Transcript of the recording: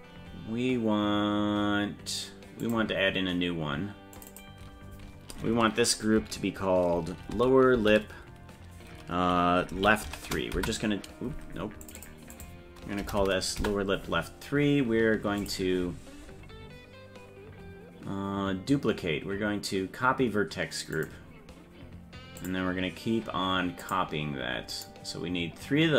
We want to add in a new one. We want this group to be called Lower Lip Left 3. We're just gonna... Oop, nope. We're gonna call this Lower Lip Left 3. We're going to duplicate. We're going to copy vertex group. And then we're gonna keep on copying that. So we need 3 of